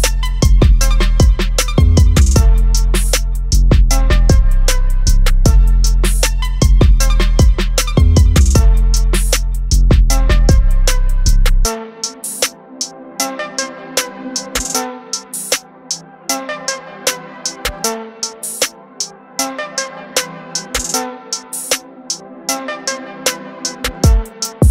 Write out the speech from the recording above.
(no speech)